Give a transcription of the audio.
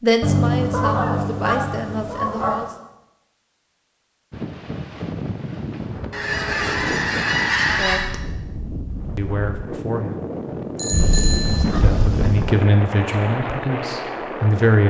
Then smiled some of the bystanders and the horse. Beware beforehand. The death of any given individual may produce, in the very